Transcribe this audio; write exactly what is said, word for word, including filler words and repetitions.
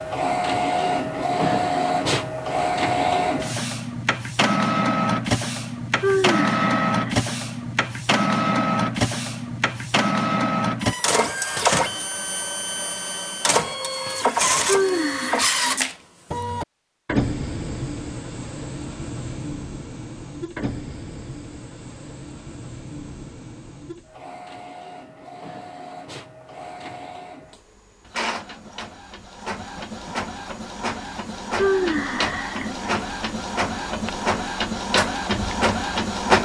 (no speech)